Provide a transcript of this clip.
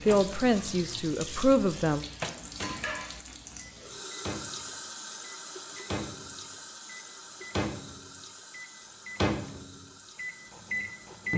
The old prince used to approve of them.